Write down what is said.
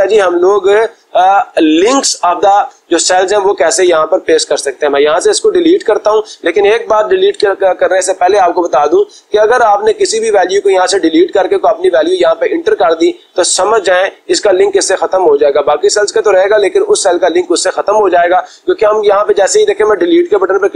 जी हम लोग links of the जो सेल्स हैं वो कैसे यहाँ पर पेस्ट कर सकते हैं। मैं यहाँ से इसको डिलीट करता हूँ, लेकिन एक बात डिलीट करने से पहले आपको बता दूं कि अगर आपने किसी भी वैल्यू को यहाँ से डिलीट करके को अपनी वैल्यू यहाँ पे इंटर कर दी तो समझ जाएं इसका लिंक इससे खत्म हो जाएगा। बाकी सेल्स का तो रहेगा लेकिन उस सेल का लिंक उससे खत्म हो जाएगा, क्योंकि हम यहाँ पे जैसे ही देखें मैं डिलीट के बटन पे